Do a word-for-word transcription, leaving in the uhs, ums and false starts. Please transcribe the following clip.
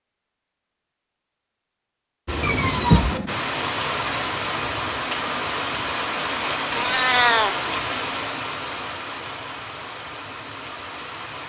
(no speech)